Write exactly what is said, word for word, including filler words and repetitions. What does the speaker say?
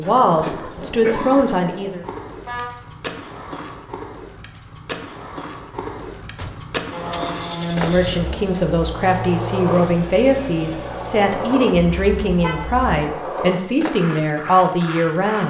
walls stood thrones on either. And the merchant kings of those crafty sea-roving Phaeaces sat eating and drinking in pride, and feasting there all the year round.